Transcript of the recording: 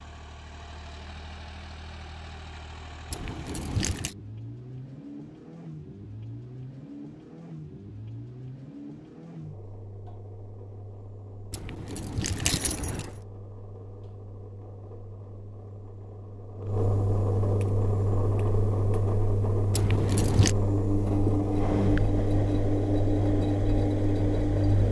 (no speech)